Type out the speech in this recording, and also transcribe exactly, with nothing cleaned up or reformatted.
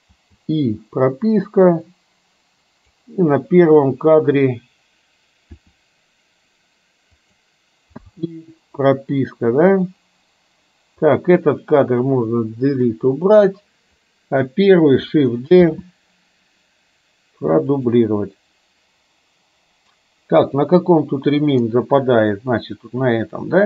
и прописка. И на первом кадре и прописка, да? Так, этот кадр можно Delete убрать, а первый Shift-D продублировать. Так, на каком тут ремень западает? Значит, тут на этом, да?